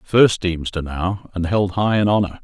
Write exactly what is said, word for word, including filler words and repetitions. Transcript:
first Deemster now, and held high in honour.